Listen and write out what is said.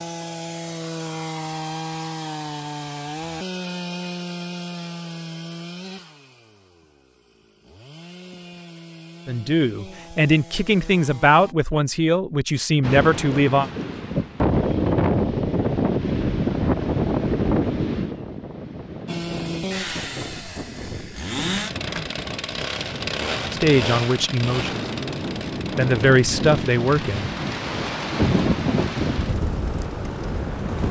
And do, and in kicking things about with one's heel, which you seem never to leave off. Stage on which emotions, than the very stuff they work in.